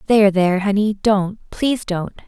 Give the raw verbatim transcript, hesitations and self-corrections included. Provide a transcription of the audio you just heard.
There, there, honey, don't, please don't.